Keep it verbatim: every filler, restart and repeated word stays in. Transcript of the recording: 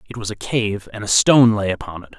It was a cave, and a stone lay upon it.